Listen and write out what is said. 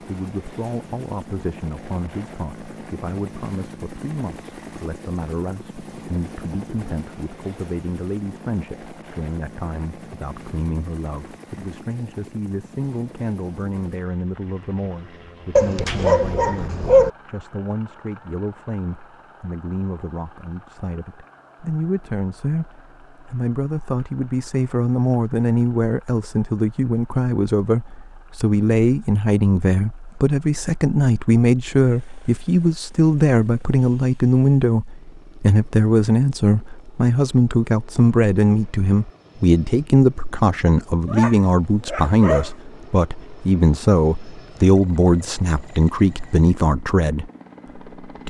We would withdraw all opposition upon his part if I would promise for 3 months to let the matter rest, and to be content with cultivating the lady's friendship during that time without claiming her love. It was strange to see this single candle burning there in the middle of the moor, with no flame right near, just the one straight yellow flame and the gleam of the rock on each side of it. Then you returned, sir, and my brother thought he would be safer on the moor than anywhere else until the hue and cry was over, so we lay in hiding there. But every second night we made sure if he was still there by putting a light in the window, and if there was an answer, my husband took out some bread and meat to him. We had taken the precaution of leaving our boots behind us, but, even so, the old boards snapped and creaked beneath our tread.